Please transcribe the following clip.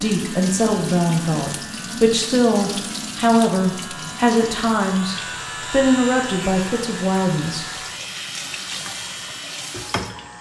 deep and settled down thought, which still, however, has at times been interrupted by fits of wildness.